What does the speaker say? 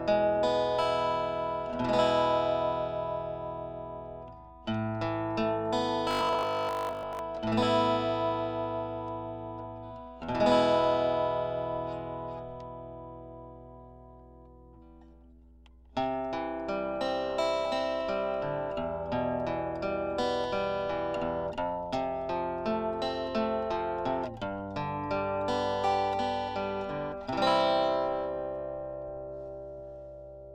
(no speech)